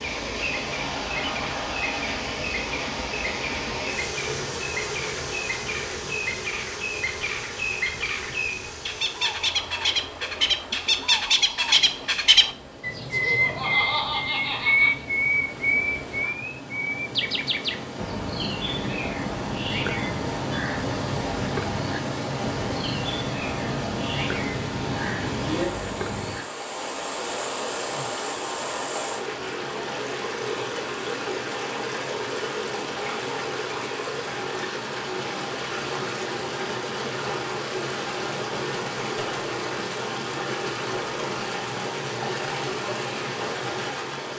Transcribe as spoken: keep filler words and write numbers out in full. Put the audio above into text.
(no speech)